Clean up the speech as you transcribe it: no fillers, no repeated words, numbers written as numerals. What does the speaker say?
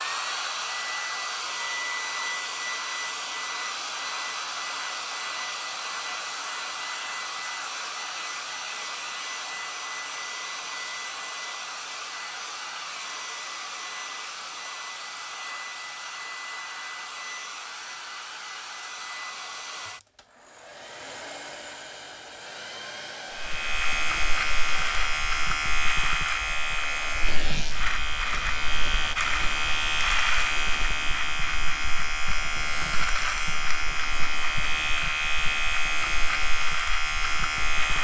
(no speech)